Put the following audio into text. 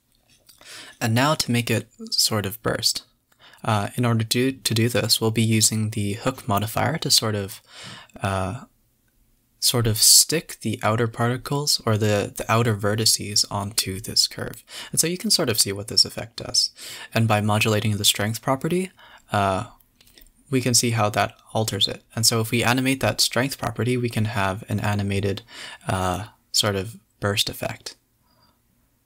And now to make it sort of burst. In order to do this, we'll be using the hook modifier to sort of stick the outer particles or the outer vertices onto this curve. And so you can sort of see what this effect does. And by modulating the strength property, we can see how that alters it. And so if we animate that strength property, we can have an animated sort of burst effect.